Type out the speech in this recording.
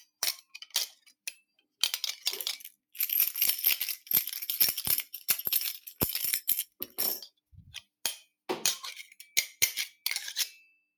(no speech)